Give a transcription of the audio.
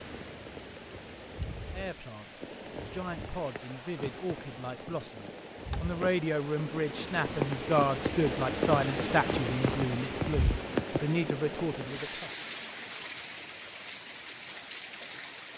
air plants with giant pods and vivid orchid-like blossom. On the radio room bridge, Snap and his guard stood like silent statues in the blue-lit gloom, but Anita retorted with a touch of